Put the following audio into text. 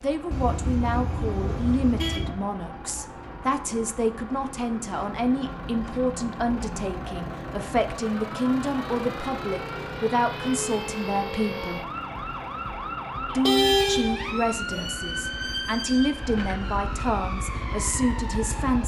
They were what we now call limited monarchs. That is, they could not enter on any important undertaking affecting the kingdom or the public without consulting their people. Chief residences, and he lived in them by terms as suited his fancy.